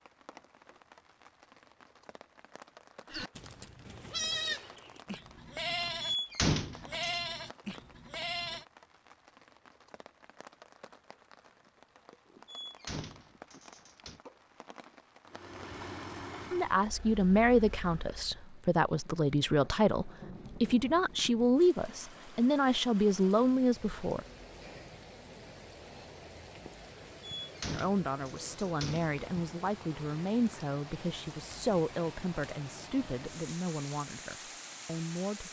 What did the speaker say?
Ask you to marry the Countess, for that was the lady's real title. If you do not, she will leave us, and then I shall be as lonely as before. Your own daughter was still unmarried, and was likely to remain so because she was so ill-tempered and stupid that no one wanted her. And more to